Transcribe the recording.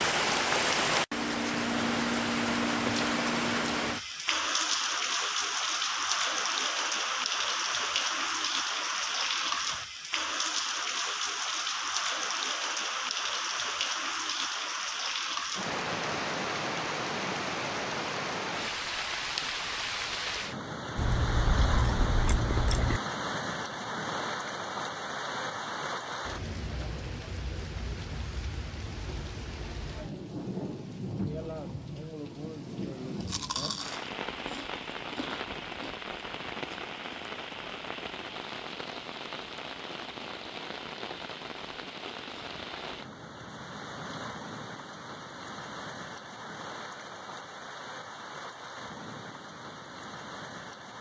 (no speech)